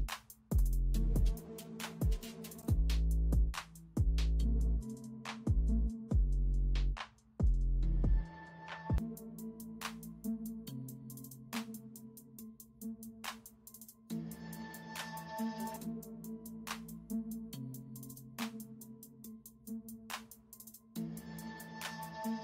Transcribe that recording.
(no speech)